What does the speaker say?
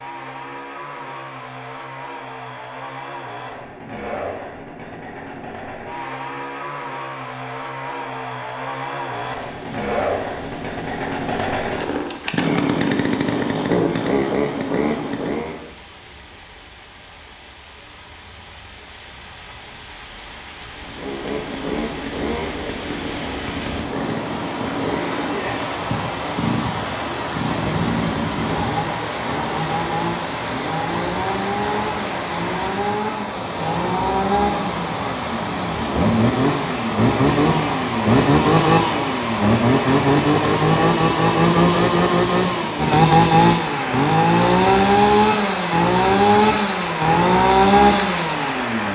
(no speech)